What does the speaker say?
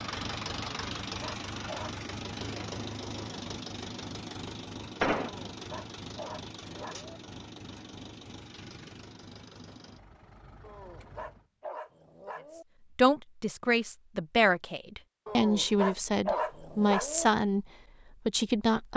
Don't disgrace the barricade. And she would have said, my son, but she could not